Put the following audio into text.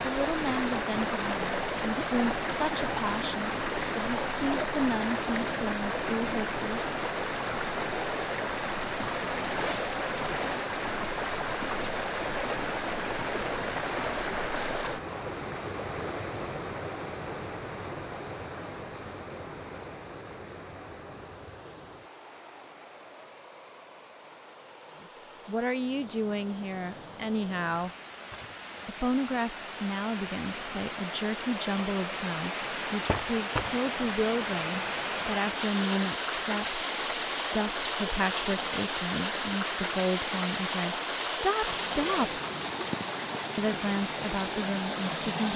The little man resented him, and flew into such a passion that he seized the nun who had gone through her first What are you doing here, anyhow? The phonograph now began to play a jerky jumble of sounds, which proved so bewildering that after a moment Scraps stuffed her patchwork apron into the gold horn and cried, "Stop! Stop!" with a glance about the room and speaking